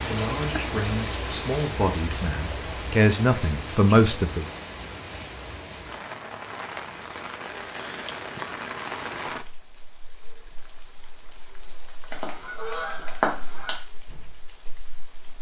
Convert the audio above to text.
The large-framed, small-bodied man cares nothing for most of them.